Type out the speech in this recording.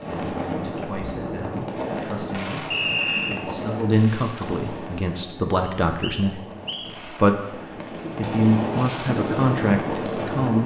Twice at that, trusting it snuggled in comfortably against the Black Doctor's neck. But if you must have a contract come